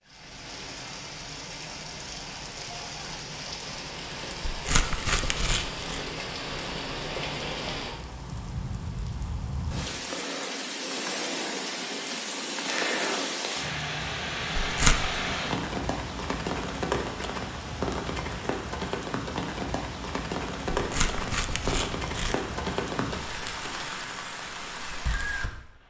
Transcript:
(no speech)